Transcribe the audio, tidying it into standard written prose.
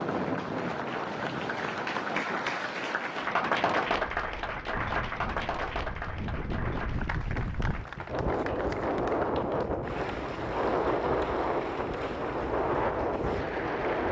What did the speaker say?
(no speech)